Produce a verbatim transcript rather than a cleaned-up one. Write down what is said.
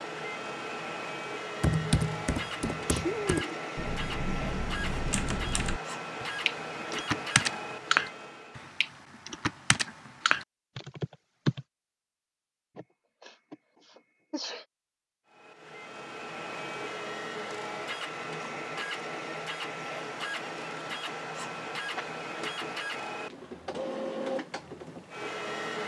(no speech)